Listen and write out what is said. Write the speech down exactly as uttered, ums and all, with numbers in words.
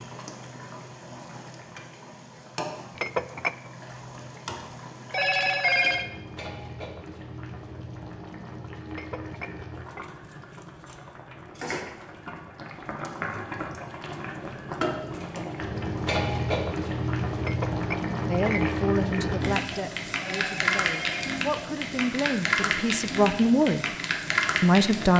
Pale and fallen into the black depths, water below, what could have been blamed but a piece of rotten wood? Might have done